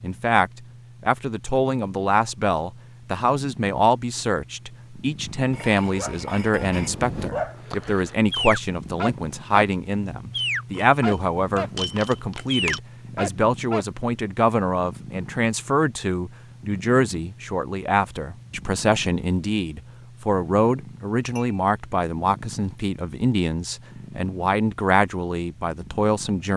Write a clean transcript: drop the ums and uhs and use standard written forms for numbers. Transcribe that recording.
In fact, after the tolling of the last bell, the houses may all be searched. Each 10 families is under an inspector, if there is any question of delinquents hiding in them. The avenue, however, was never completed, as Belcher was appointed governor of and transferred to New Jersey shortly after. Procession indeed, for a road originally marked by the moccasin feet of Indians and widened gradually by the toilsome journey